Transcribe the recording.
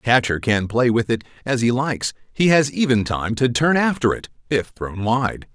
Hatcher can play with it as he likes. He has even time to turn after it, if thrown wide.